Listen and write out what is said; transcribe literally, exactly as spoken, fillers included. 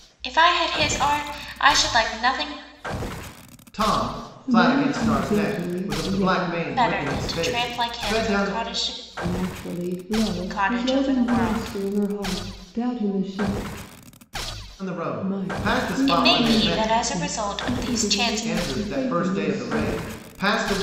If I had his art, I should like nothing. Tom, flat against Star's neck, with a black mane better than to tramp like him from cottage to naturally, cottage over the world. Doubt him as she on the road. Past the it may be that as a result of these chances, that first day of the raid, past the